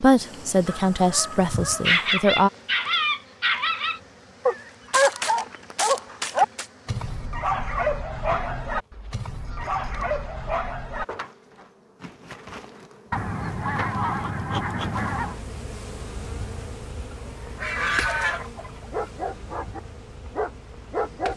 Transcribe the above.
"But," said the Countess breathlessly, with her eyes.